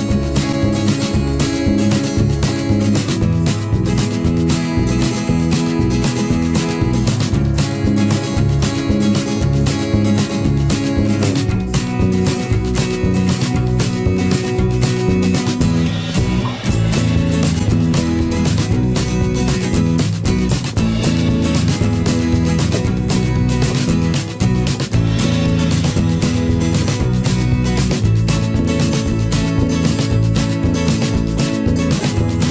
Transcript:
(no speech)